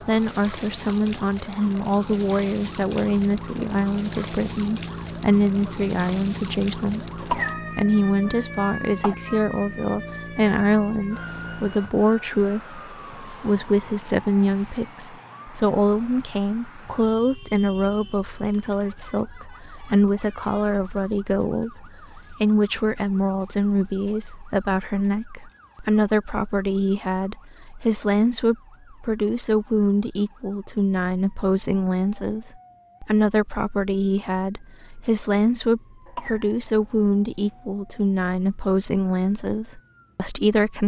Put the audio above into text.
Then Arthur summoned unto him all the warriors that were in the 3 islands of Britain, and in the 3 islands adjacent. And he went as far as Exir Orville, and Ireland, where the boar Truith was with his 7 young pigs. So Olwen came, clothed in a robe of flame-coloured silk, and with a collar of ruddy gold, in which were emeralds and rubies, about her neck. Another property he had, his lance would produce a wound equal to 9 opposing lances. Another property he had, his lance would produce a wound equal to 9 opposing lances. Lest either